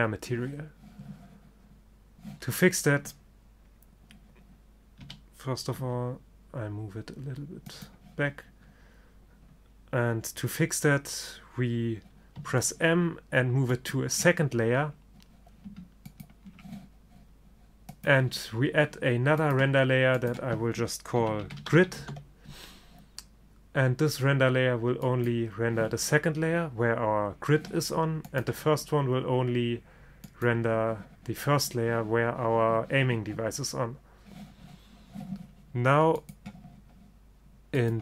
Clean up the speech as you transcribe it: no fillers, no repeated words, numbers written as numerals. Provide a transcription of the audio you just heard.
material. To fix that, first of all, I move it a little bit back. And to fix that, we press M and move it to a second layer. And we add another render layer that I will just call grid. And this render layer will only render the second layer where our grid is on, and the first one will only render the first layer where our aiming device is on. Now in